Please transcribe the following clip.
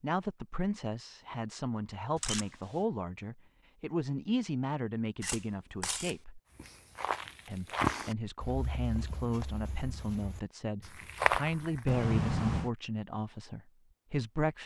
Now that the princess had someone to help her make the hole larger, it was an easy matter to make it big enough to escape. And his cold hands closed on a pencil note that said, "Kindly bury this unfortunate officer." His